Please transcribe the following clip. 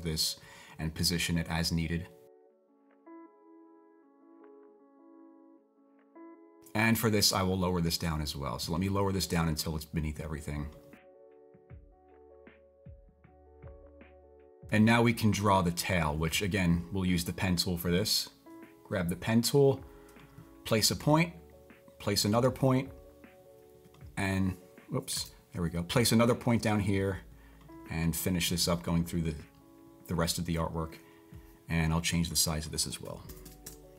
this and position it as needed. And for this, I will lower this down as well. So let me lower this down until it's beneath everything. And now we can draw the tail, which again, we'll use the pen tool for this. Grab the pen tool, place a point, place another point, and whoops, there we go. Place another point down here and finish this up going through the rest of the artwork. And I'll change the size of this as well.